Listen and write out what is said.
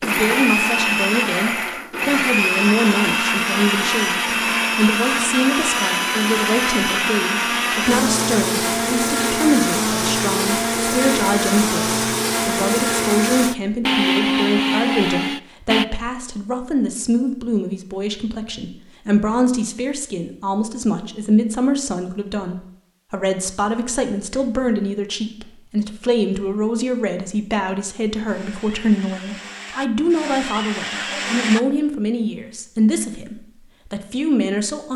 Barely my flesh and bone again, now heavier and more nourished and flamed and chilled, and the white seam of the sky over the white temple gave, if not a stern, at least a determined look of a strong, clear-jawed young girl. The rugged exposure in camp and field during the hard winter that had passed had roughened the smooth bloom of his boyish complexion, and bronzed his fair skin almost as much as the midsummer's sun could have done. A red spot of excitement still burned in either cheek, and it flamed to a rosier red as he bowed his head to her before turning away. I do know thy father well, and have known him for many years, and this of him, that few men are so